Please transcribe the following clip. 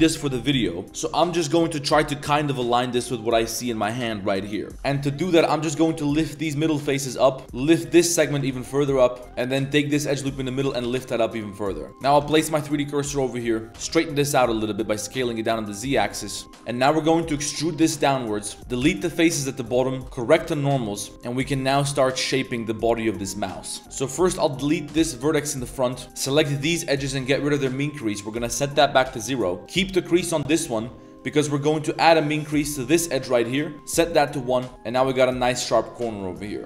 this for the video. So I'm just going to try to kind of align this with what I see in my hand right here. And to do that, I'm just going to lift these middle faces up, lift this segment even further up, and then take this edge loop in the middle and lift that up even further. Now I'll place my 3D cursor over here, straighten this out a little bit by scaling it down on the Z-axis. And now we're going to extrude this downwards, delete the faces at the bottom, correct the normals, and we can now start shaping the body of this mouse. So first I'll delete this vertex in the front, select these edges and get rid of their mean crease. We're going to set that back to 0. Keep the crease on this one, because we're going to add a mean crease to this edge right here, set that to 1, and now we got a nice sharp corner over here.